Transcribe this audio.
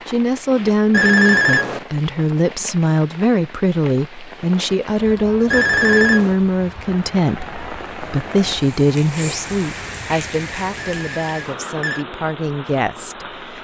She nestled down beneath it, and her lips smiled very prettily, and she uttered a little purring murmur of content, but this she did in her sleep. "Has been packed in the bag of some departing guest.